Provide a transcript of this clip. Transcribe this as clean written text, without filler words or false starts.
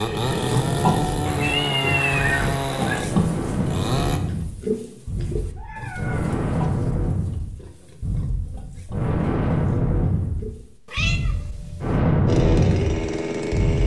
(no speech)